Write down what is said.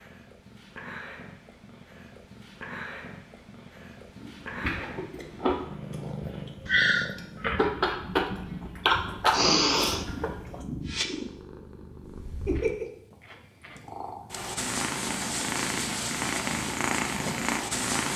(no speech)